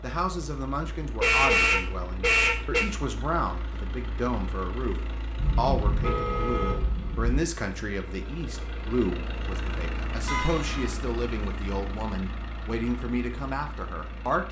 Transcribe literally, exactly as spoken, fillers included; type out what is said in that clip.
The houses of the Munchkins were odd-looking dwellings, for each was round, with a big dome for a roof. All were painted blue, for in this country of the East, blue was the favorite. I suppose she is still living with the old woman, waiting for me to come after her. Bart